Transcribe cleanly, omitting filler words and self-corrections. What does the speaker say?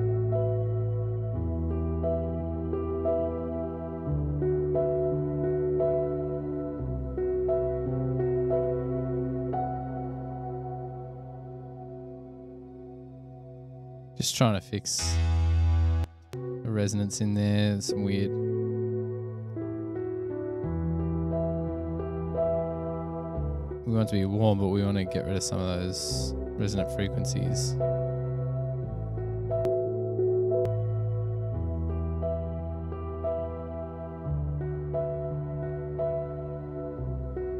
Just trying to fix a resonance in there. There's some weird. We want it to be warm, but we want to get rid of some of those resonant frequencies.